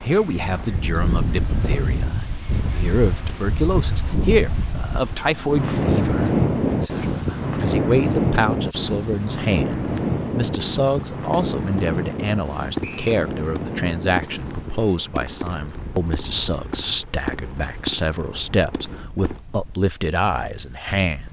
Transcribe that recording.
Here we have the germ of diphtheria, here of tuberculosis, here of typhoid fever, etc. As he weighed the pouch of silver in his hand, Mr. Suggs also endeavored to analyze the character of the transaction proposed by Simon. Old Mr. Suggs staggered back several steps with uplifted eyes and hands.